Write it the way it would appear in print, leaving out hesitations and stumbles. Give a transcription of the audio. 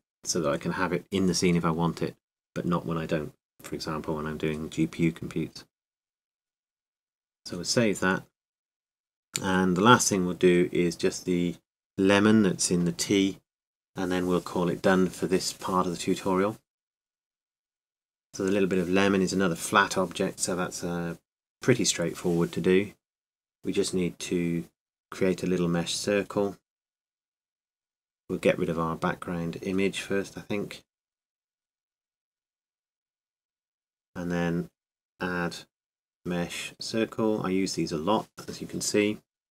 so that I can have it in the scene if I want it, but not when I don't, for example when I'm doing GPU compute. So we'll save that, and the last thing we'll do is just the lemon that's in the T, and then we'll call it done for this part of the tutorial. So the little bit of lemon is another flat object, so that's pretty straightforward to do. We just need to create a little mesh circle. We'll get rid of our background image first, I think, and then add mesh circle. I use these a lot, as you can see.